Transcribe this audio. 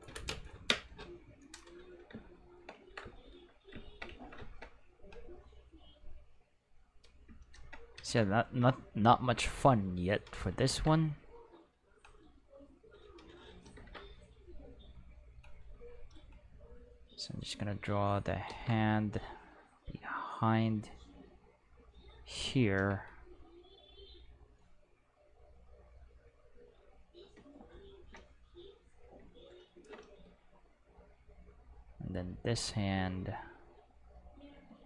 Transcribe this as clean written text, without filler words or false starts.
So yeah, not much fun yet for this one. So I'm just gonna draw the hand behind here. And then this hand